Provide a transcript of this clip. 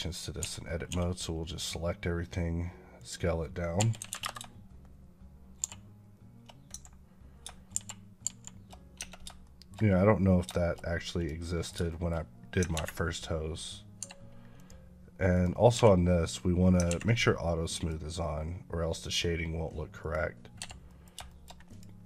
to this in edit mode, so we'll just select everything, scale it down. Yeah, I don't know if that actually existed when I did my first hose. And also on this, we want to make sure auto smooth is on, or else the shading won't look correct.